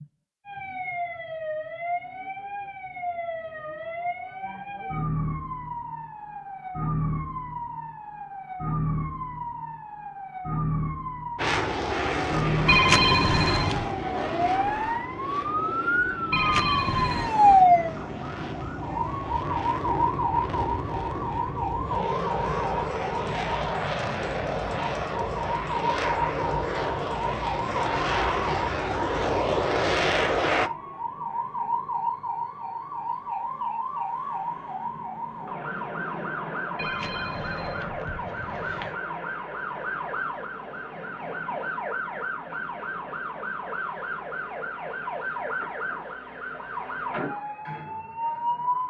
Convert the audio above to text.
(no speech)